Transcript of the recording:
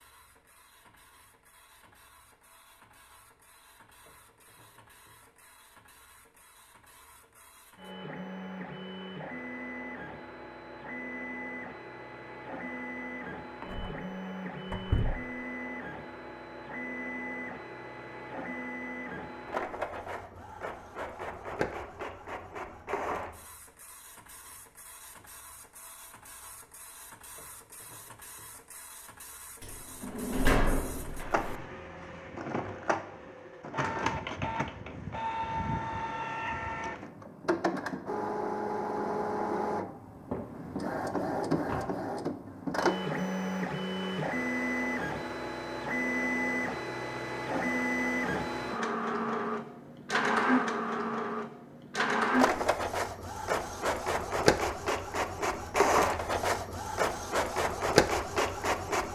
(no speech)